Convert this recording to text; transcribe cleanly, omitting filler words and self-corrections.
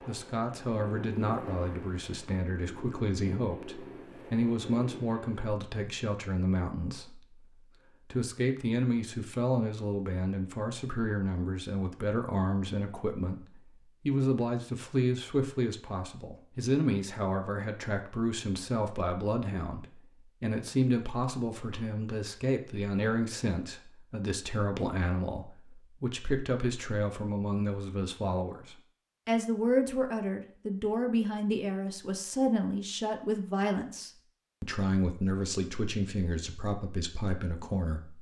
The Scots, however, did not rally to Bruce's standard as quickly as he hoped, and he was once more compelled to take shelter in the mountains. To escape the enemies who fell on his little band in far superior numbers and with better arms and equipment, he was obliged to flee as swiftly as possible. His enemies, however, had tracked Bruce himself by a bloodhound, and it seemed impossible for him to escape the unerring scent of this terrible animal, which picked up his trail from among those of his followers. As the words were uttered, the door behind the heiress was suddenly shut with violence. Trying with nervously twitching fingers to prop up his pipe in a corner,